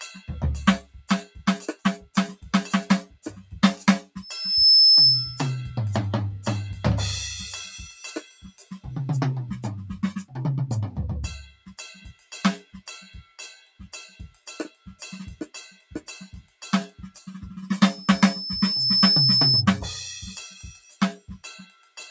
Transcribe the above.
(no speech)